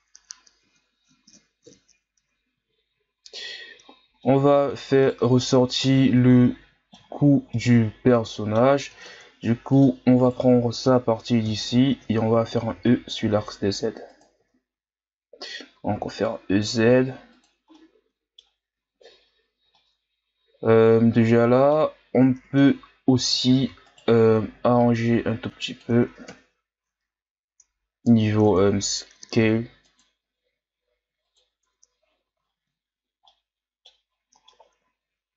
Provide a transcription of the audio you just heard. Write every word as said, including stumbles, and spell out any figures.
On va faire ressortir le coût du personnage. Du coup, on va prendre ça à partir d'ici et on va faire un E sur l'axe des Z. Donc on va faire un E Z. Euh, déjà là, on peut aussi euh, arranger un tout petit peu niveau euh, scale.